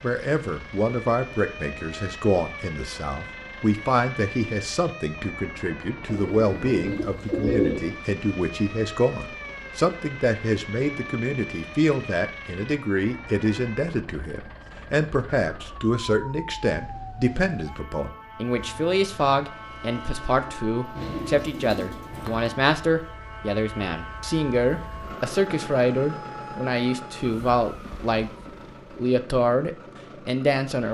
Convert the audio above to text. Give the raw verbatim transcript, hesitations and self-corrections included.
Wherever one of our brickmakers has gone in the South, we find that he has something to contribute to the well-being of the community into which he has gone. Something that has made the community feel that, in a degree, it is indebted to him, and perhaps, to a certain extent, dependent upon. In which Phileas Fogg and Passepartout accept each other. One is master, the other is man. Singer, a circus rider, when I used to vault like Leotard and dance on a